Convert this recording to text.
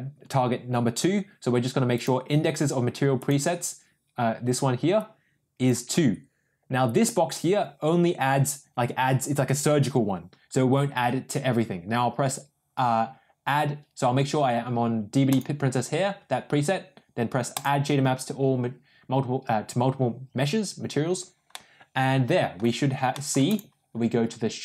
target number 2. So we're just going to make sure indexes of material presets, this one here, is 2. Now this box here only adds, it's like a surgical one. So it won't add it to everything. Now I'll press add. So I'll make sure I'm on DBD Princess here, that preset, then press add shader maps to all multiple meshes, materials. And there we should see, we go to the